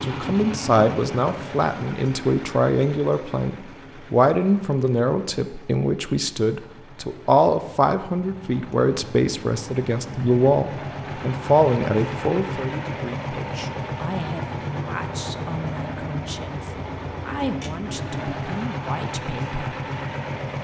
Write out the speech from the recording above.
Cummins' side was now flattened into a triangular plane, widening from the narrow tip in which we stood to all of 500 feet where its base rested against the blue wall, and falling at a full 30-degree pitch. I have much on my conscience. I want to become white paper.